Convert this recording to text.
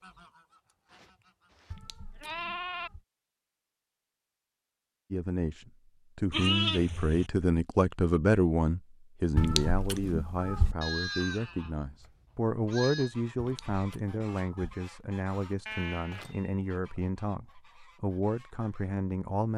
Of a nation, to whom they pray to the neglect of a better one, is in reality the highest power they recognize. For a word is usually found in their languages analogous to none in any European tongue, a word comprehending all